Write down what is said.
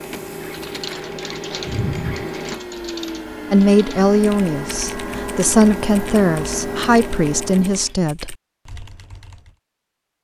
and made Elioneus, the son of Cantheras, high priest in his stead.